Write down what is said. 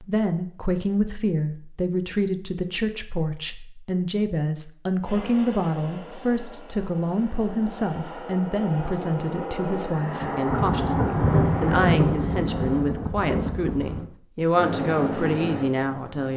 Then, quaking with fear, they retreated to the church porch, and Jabez, uncorking the bottle, first took a long pull himself and then presented it to his wife. Incautiously, and eyeing his henchman with quiet scrutiny. "You want to go pretty easy now, I'll tell you."